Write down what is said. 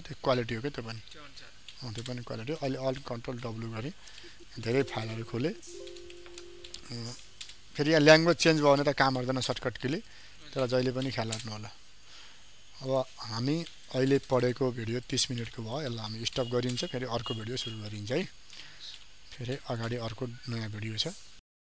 त्यो क्वालिटी हो के त्यो पनि त्यो पनि क्वालिटी अहिले अल कन्ट्रोल W गरे धेरै फाइलहरु खोले फेरि यहाँ ल्याङ्ग्वेज चेन्ज भयो भने त काम गर्दैन सर्टकट किले तर जहिले पनि ख्याल राख्नु होला अब हामी अहिले पढेको भिडियो 30 मिनेटको भयो यसलाई हामी स्टप गरिन्छ फेरि अर्को भिडियो सुरु गरिन्छ है फेरि अगाडि अर्को नयाँ भिडियो छ